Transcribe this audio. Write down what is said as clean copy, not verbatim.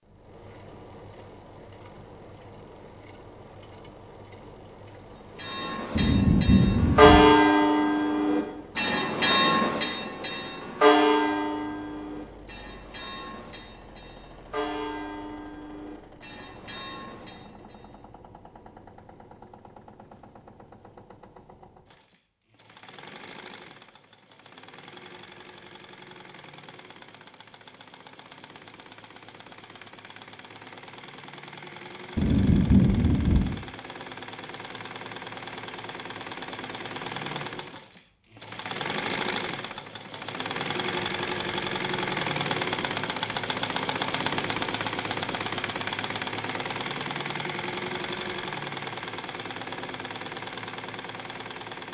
(no speech)